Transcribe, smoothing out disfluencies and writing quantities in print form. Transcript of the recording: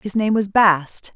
His name was Bast.